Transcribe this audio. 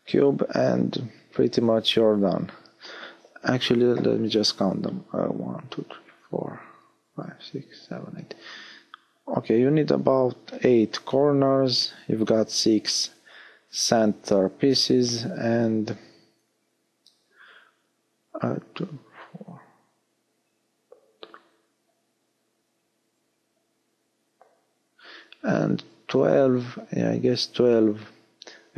cube, and pretty much you're done. Actually, let me just count them. 1, 2, 3, 4, 5, 6, 7, 8. Okay, you need about 8 corners. You've got 6 center pieces and 2, 4. And 12, yeah, I guess 12